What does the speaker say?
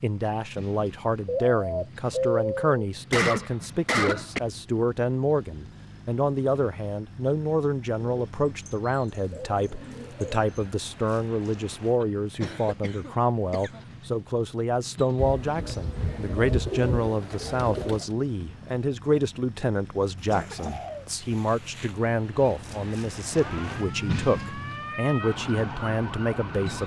In dash and light-hearted daring, Custer and Kearny stood as conspicuous as Stuart and Morgan, and on the other hand, no Northern general approached the Roundhead type, the type of the stern religious warriors who fought under Cromwell, so closely as Stonewall Jackson. The greatest general of the South was Lee, and his greatest lieutenant was Jackson. He marched to Grand Gulf on the Mississippi, which he took, and which he had planned to make a base of